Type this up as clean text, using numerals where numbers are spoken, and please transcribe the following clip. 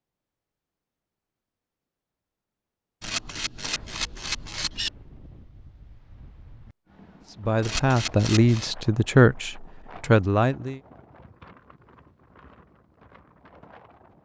By the path that leads to the church. Tread lightly.